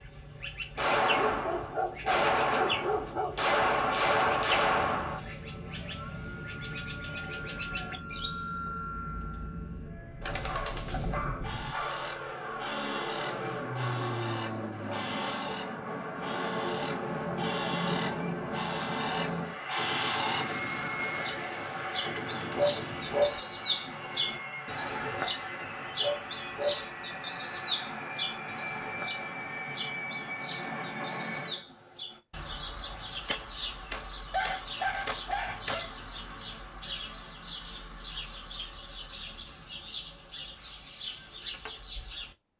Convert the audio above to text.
(no speech)